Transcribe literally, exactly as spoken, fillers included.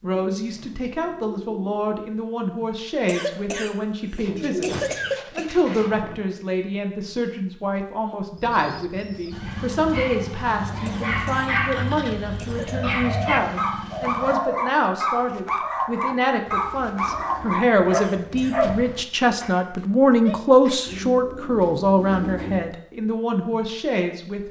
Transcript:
Rose used to take out the little lord in the one horse chaise with her when she paid visits, until the rector's lady and the surgeon's wife almost died with envy. For some days past he had been trying to get money enough to return to his child, and was but now started, with inadequate funds. Her hair was of a deep rich chestnut, but worn in close short curls all round her head, in the one horse chaise with